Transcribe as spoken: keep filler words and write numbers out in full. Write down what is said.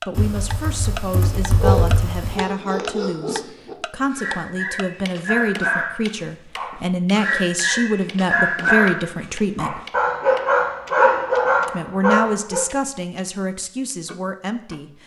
But we must first suppose Isabella to have had a heart to lose, consequently to have been a very different creature, and in that case she would have met with very different treatment. Were now as disgusting as her excuses were empty.